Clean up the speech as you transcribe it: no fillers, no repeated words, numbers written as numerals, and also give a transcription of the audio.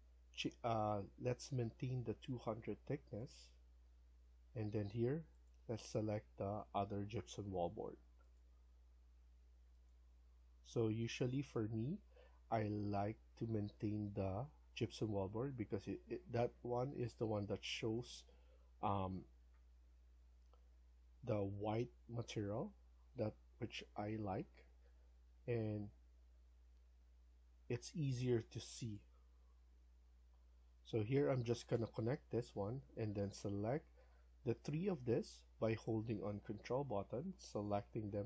let's maintain the 200 thickness, and then here let's select the other gypsum wallboard. So usually for me, I like to maintain the gypsum wallboard because that one is the one that shows the white material, that which I like, and it's easier to see. So here I'm just gonna connect this one and then select the 3 of this by holding on Control button, selecting them